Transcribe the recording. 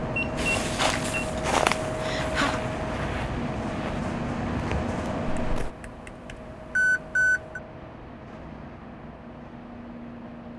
(no speech)